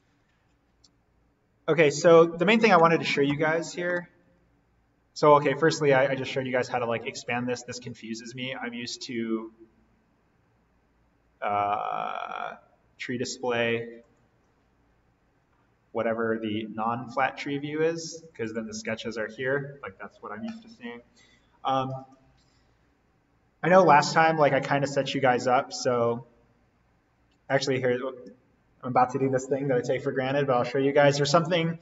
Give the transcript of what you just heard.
Okay, so the main thing I wanted to show you guys here. So okay, firstly, I just showed you guys how to like expand this. This confuses me. I'm used to tree display, whatever the non-flat tree view is, because then the sketches are here. Like that's what I'm used to seeing. I know last time, like I kind of set you guys up. So actually here, I'm about to do this thing that I take for granted, but I'll show you guys. There's something